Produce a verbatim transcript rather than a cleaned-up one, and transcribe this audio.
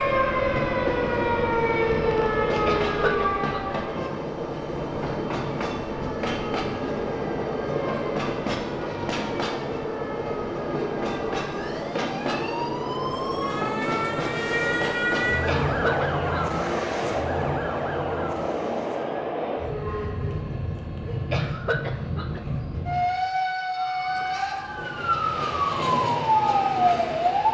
(no speech)